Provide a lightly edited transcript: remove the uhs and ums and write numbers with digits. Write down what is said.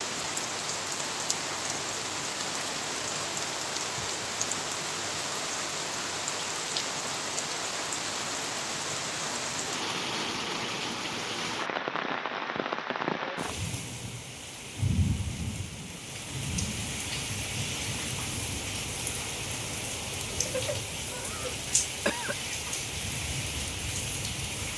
(no speech)